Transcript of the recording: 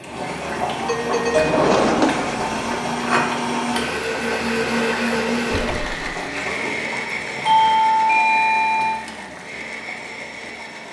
(no speech)